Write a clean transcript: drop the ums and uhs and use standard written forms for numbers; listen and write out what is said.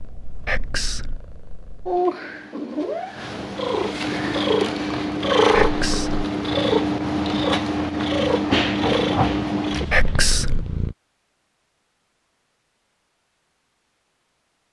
X. X. X.